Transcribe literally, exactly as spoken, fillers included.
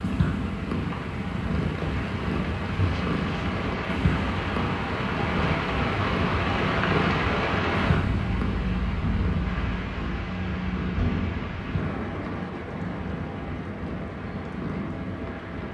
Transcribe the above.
(no speech)